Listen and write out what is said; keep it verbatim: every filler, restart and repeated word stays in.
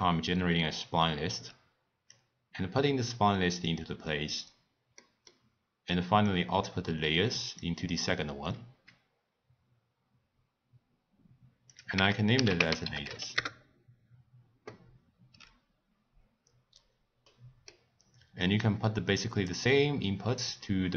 I'm generating a spline list and putting the spline list into the place, and finally output the layers into the second one, and I can name that as layers. And you can put the, basically the same inputs to the